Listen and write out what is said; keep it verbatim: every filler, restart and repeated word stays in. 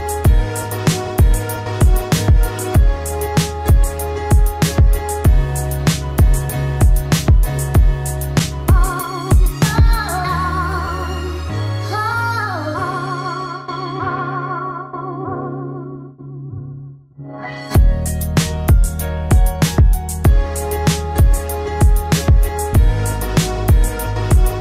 (no speech)